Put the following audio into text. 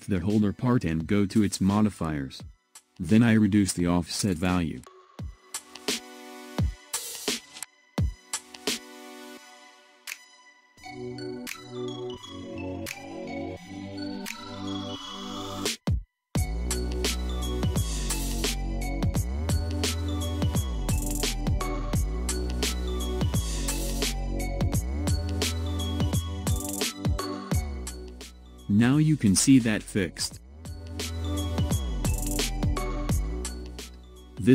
the holder part and go to its modifiers. Then I reduce the offset value. Now you can see that fixed.